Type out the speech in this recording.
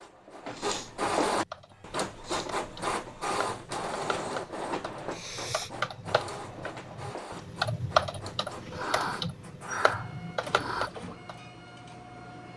(no speech)